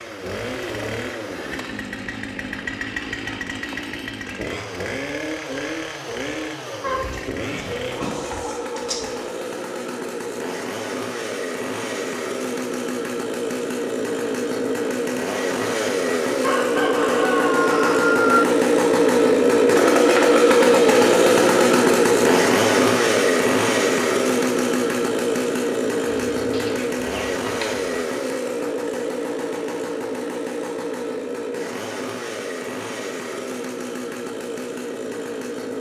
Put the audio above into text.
(no speech)